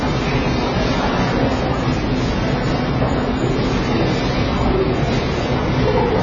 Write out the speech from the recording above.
(no speech)